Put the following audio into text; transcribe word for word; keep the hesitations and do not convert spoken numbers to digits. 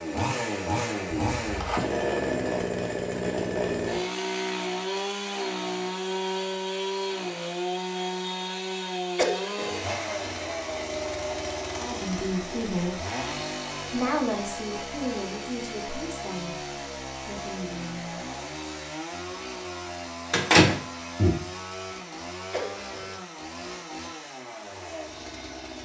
Now let us see if Penny will listen to your case then.